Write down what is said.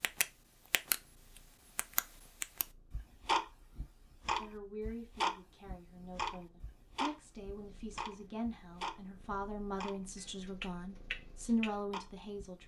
But her weary feet would carry her no further. The next day, when the feast was again held, and her father, mother, and sisters were gone, Cinderella went to the hazel tree